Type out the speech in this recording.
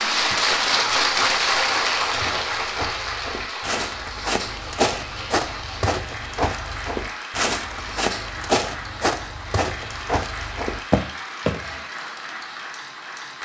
(no speech)